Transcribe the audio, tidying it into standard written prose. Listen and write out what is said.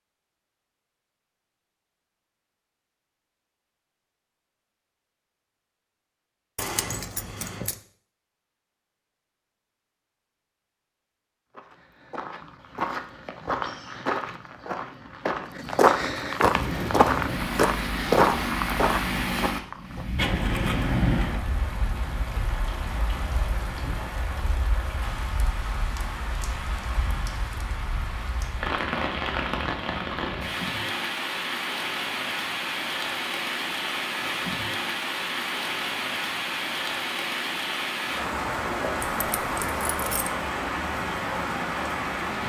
(no speech)